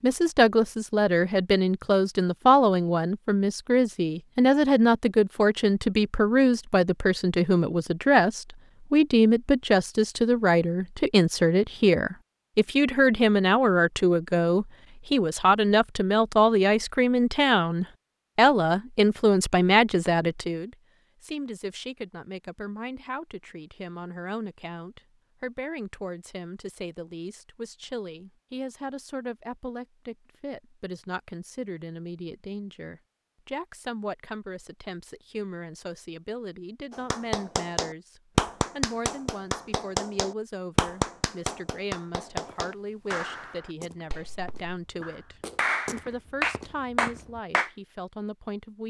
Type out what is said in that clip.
Mrs. Douglas's letter had been enclosed in the following one from Miss Grizzy, and as it had not the good fortune to be perused by the person to whom it was addressed, we deem it but justice to the writer to insert it here. If you'd heard him an hour or two ago, he was hot enough to melt all the ice cream in town. Ella, influenced by Madge's attitude, seemed as if she could not make up her mind how to treat him on her own account. Her bearing towards him, to say the least, was chilly. He has had a sort of apoplectic fit, but is not considered in immediate danger. Jack's somewhat cumbrous attempts at humor and sociability did not mend matters, and more than once before the meal was over, Mr. Graham must have heartily wished that he had never sat down to it. And for the first time in his life he felt on the point of weeping.